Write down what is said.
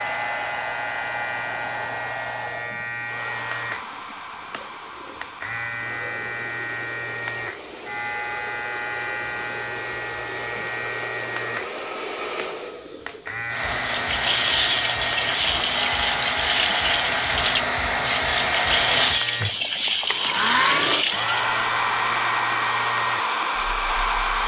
(no speech)